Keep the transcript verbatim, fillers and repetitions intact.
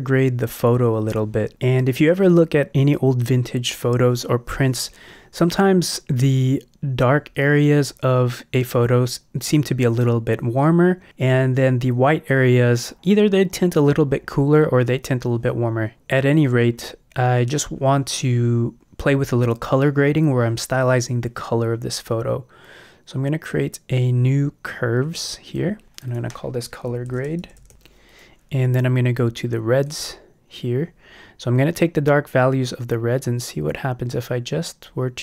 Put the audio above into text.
grade the photo a little bit. And if you ever look at any old vintage photos or prints, sometimes the dark areas of a photo seem to be a little bit warmer, and then the white areas, either they tint a little bit cooler or they tint a little bit warmer. At any rate, I just want to play with a little color grading where I'm stylizing the color of this photo. So I'm going to create a new curves here. I'm going to call this color grade. And then I'm going to go to the reds here. So I'm going to take the dark values of the reds and see what happens if I just were